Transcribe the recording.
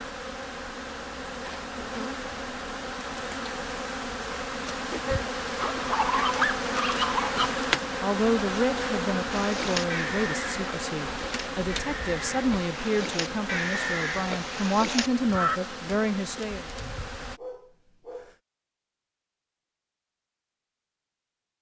Although the writ had been applied for in the greatest secrecy, a detective suddenly appeared to accompany Mr. O'Brien from Washington to Norfolk during his stay.